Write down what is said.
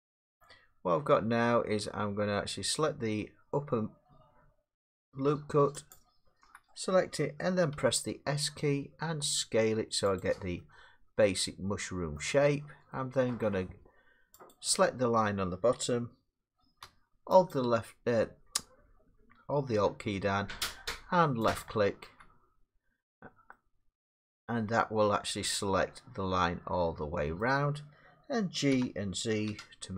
What I've got now is I'm going to actually select the upper loop cut, select it, and then press the S key and scale it so I get the basic mushroom shape. I'm then going to select the line on the bottom, hold the Alt key down and left click, and that will actually select the line all the way round, and G and Z to